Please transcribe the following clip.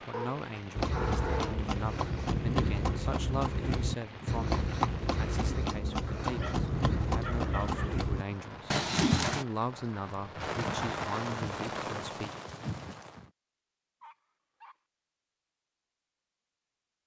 but no angel is the enemy of another, and again, such love can be severed from them, as is the case with the demons, who have no love for the good angels. Who loves another, which is one who victims speak.